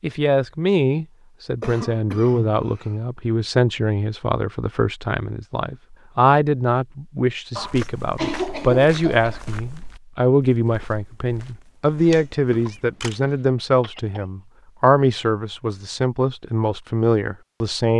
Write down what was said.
"If you ask me," said Prince Andrew without looking up. He was censuring his father for the first time in his life. "I did not wish to speak about it, but as you ask me, I will give you my frank opinion." Of the activities that presented themselves to him, army service was the simplest and most familiar. The same